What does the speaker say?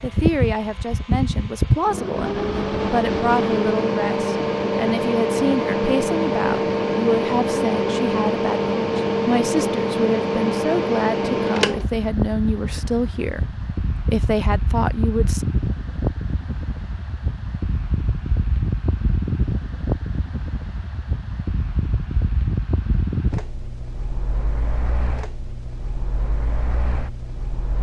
The theory I have just mentioned was plausible enough, but it brought her little rest, and if you had seen her pacing about, you would have said she had a bad cold. My sisters would have been so glad to come if they had known you were still here, if they had thought you would